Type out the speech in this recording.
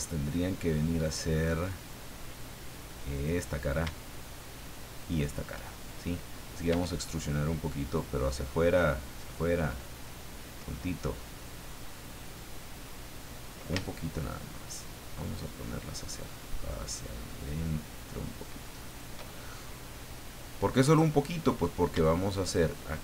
tendrían que venir a ser esta cara y esta cara, ¿sí? Así que vamos a extrusionar un poquito, pero hacia afuera, puntito, un poquito nada más. Vamos a ponerlas hacia adentro un poquito. ¿Por qué solo un poquito? Pues porque vamos a hacer